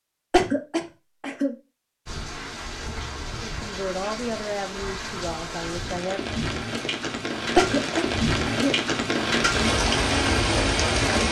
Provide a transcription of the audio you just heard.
Convert all the other avenues to wealth on which I have